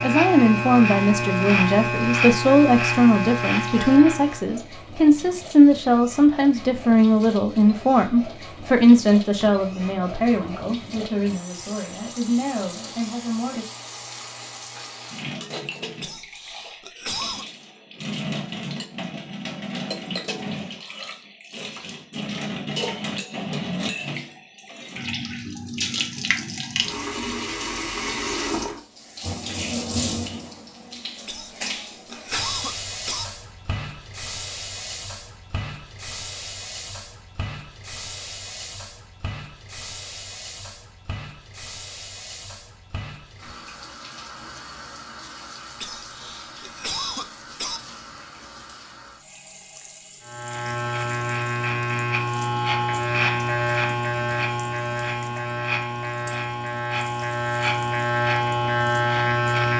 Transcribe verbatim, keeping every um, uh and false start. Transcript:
As I am informed by Mister William Jeffreys, the sole external difference between the sexes consists in the shells sometimes differing a little in form. For instance, the shell of the male periwinkle, Littorina is narrow and has a more